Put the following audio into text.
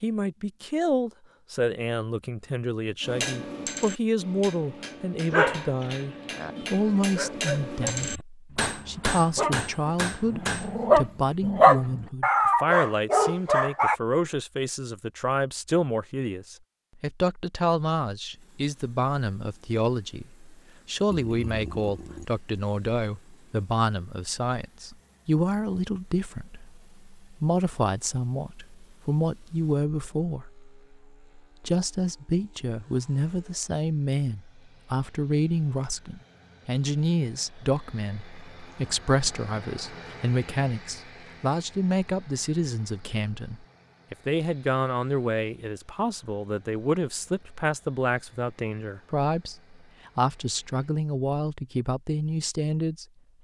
"He might be killed," said Anne, looking tenderly at Shaggy, "for he is mortal and able to die." Almost any day, she passed from childhood to budding womanhood. The firelight seemed to make the ferocious faces of the tribe still more hideous. If Dr. Talmage is the Barnum of theology, surely we may call Dr. Nordau the Barnum of science. You are a little different, modified somewhat from what you were before. Just as Beecher was never the same man after reading Ruskin. Engineers, dockmen, express drivers, and mechanics largely make up the citizens of Camden. If they had gone on their way, it is possible that they would have slipped past the blacks without danger. Tribes, after struggling a while to keep up their new standards,